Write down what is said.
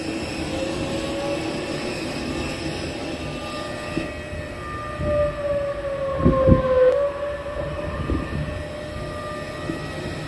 (no speech)